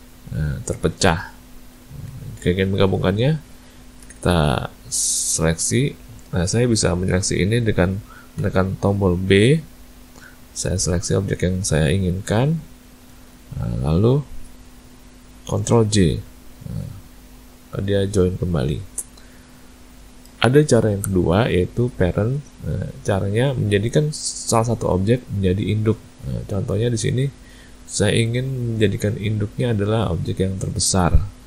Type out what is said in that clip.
terpecah. Oke, ingin menggabungkannya, kita seleksi. Nah, saya bisa menyeleksi ini dengan menekan tombol B. Saya seleksi objek yang saya inginkan, lalu Ctrl J. Dia join kembali. Ada cara yang kedua, yaitu parent. Caranya menjadikan salah satu objek menjadi induk. Contohnya di sini saya ingin menjadikan induknya adalah objek yang terbesar.